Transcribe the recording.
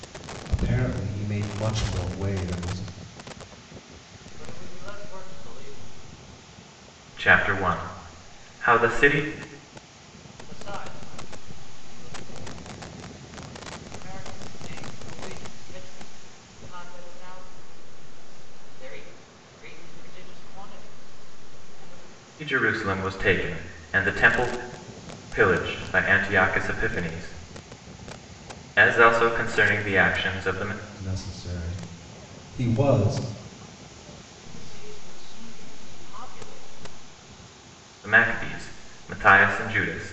Apparently, he made much more way than was. Chapter 1. How the city... Jerusalem was taken, and the temple pillaged by Antiochus Epiphanes, as also concerning the actions of the necessary. He was. The Maccabees, Matthias and Judas,